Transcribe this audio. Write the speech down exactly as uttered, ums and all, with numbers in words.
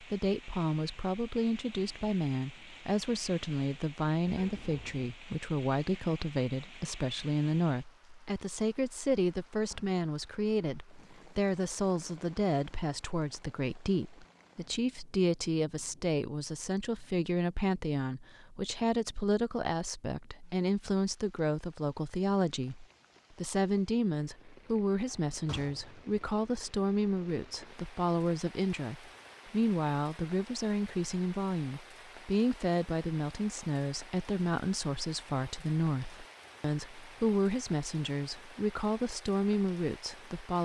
The date palm was probably introduced by man, as were certainly the vine and the fig tree, which were widely cultivated, especially in the north. At the sacred city, the first man was created. There the souls of the dead passed towards the great deep. The chief deity of a state was a central figure in a pantheon, which had its political aspect and influenced the growth of local theology. The seven demons, who were his messengers, recall the stormy Maruts, the followers of Indra. Meanwhile, the rivers are increasing in volume, being fed by the melting snows at their mountain sources far to the north. Who were his messengers, recall the stormy Maruts, the followers